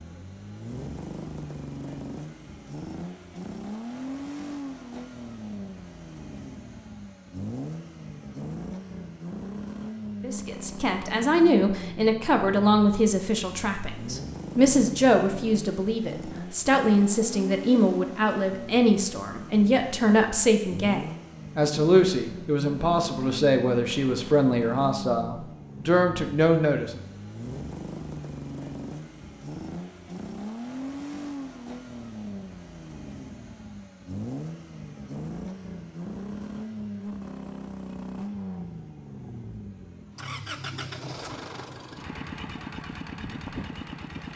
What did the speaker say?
Biscuits kept, as I knew, in a cupboard along with his official trappings. Mrs. Joe refused to believe it, stoutly insisting that Emil would outlive any storm and yet turn up safe and gay. As to Lucy, it was impossible to say whether she was friendly or hostile. Durham took no notice.